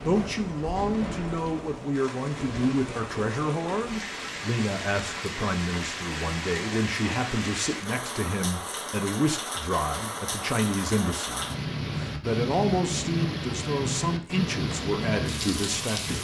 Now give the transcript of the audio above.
Don't you long to know what we are going to do with our treasure hoard? Lena asked the Prime Minister one day when she happened to sit next to him at a whisk drive at the Chinese embassy. That it almost seemed as though some inches were added to his stature.